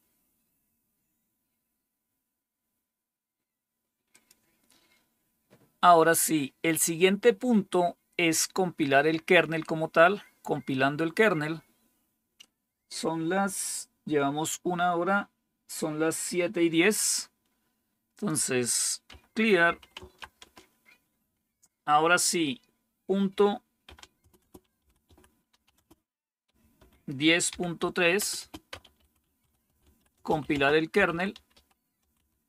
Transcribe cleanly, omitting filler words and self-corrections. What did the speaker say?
Ahora sí, el siguiente punto es compilar el kernel como tal. Compilando el kernel. Llevamos 1 hora, son las 7:10. Entonces, clear. Ahora sí, punto 10.3. Compilar el kernel.